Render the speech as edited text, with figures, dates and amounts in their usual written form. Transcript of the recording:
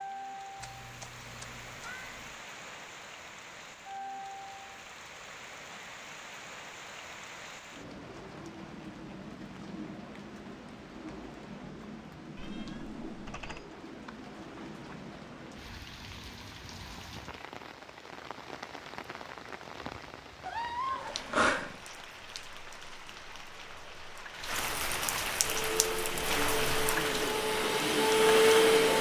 (no speech)